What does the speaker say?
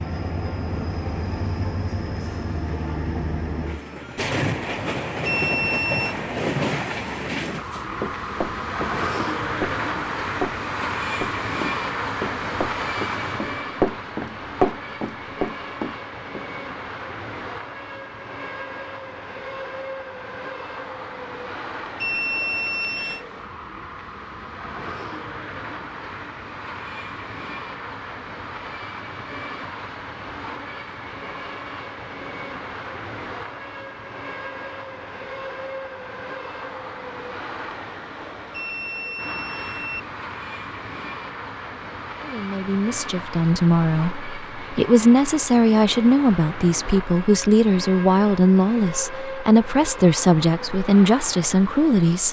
There may be mischief done tomorrow. It was necessary I should know about these people whose leaders are wild and lawless, and oppress their subjects with injustice and cruelties.